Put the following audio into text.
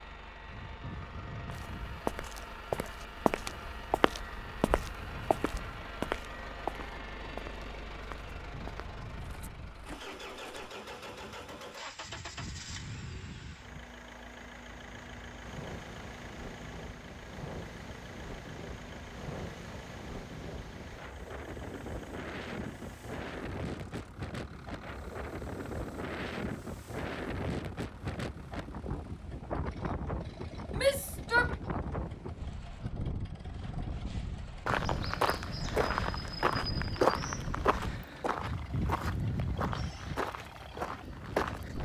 (no speech)